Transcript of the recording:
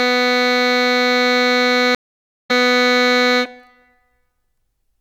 (no speech)